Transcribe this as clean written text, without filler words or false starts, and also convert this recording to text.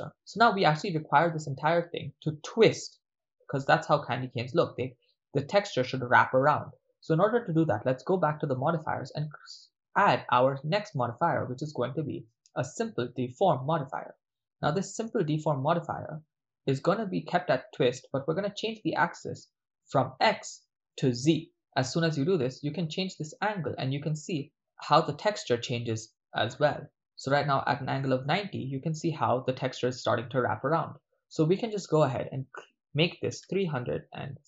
So now we actually require this entire thing to twist, because that's how candy canes look. The texture should wrap around. So in order to do that, let's go back to the modifiers and add our next modifier, which is going to be a simple deform modifier. Now this simple deform modifier is going to be kept at twist, but we're going to change the axis from X to Z. As soon as you do this, you can change this angle and you can see how the texture changes as well. So right now at an angle of 90, you can see how the texture is starting to wrap around. So we can just go ahead and make this 360